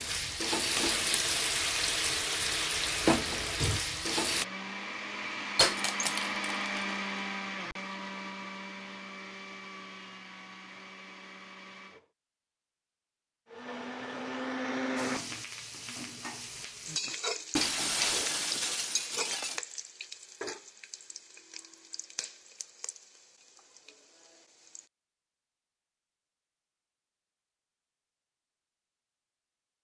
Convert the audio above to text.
(no speech)